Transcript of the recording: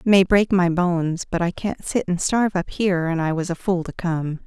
May break my bones, but I can't sit and starve up here, and I was a fool to come.